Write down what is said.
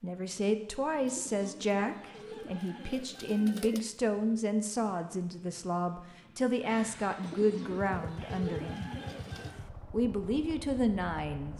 "Never say it twice," says Jack, and he pitched in big stones and sods into the slob till the ass got good ground under him. "We believe you to the 9,